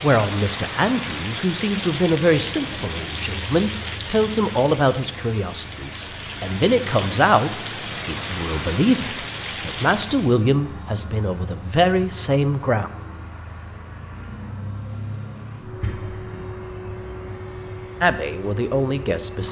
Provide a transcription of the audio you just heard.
Whereon Mr. Andrews, who seems to have been a very sensible old gentleman, tells him all about his curiosities. And then it comes out, if you will believe it, that Master William has been over the very same ground. Abbé were the only guests besides